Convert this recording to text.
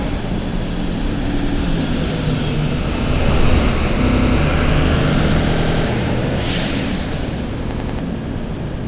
(no speech)